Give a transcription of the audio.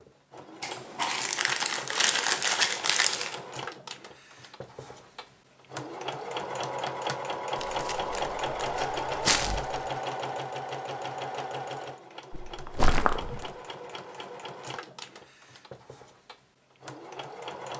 (no speech)